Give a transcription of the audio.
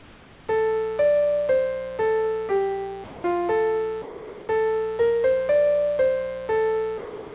(no speech)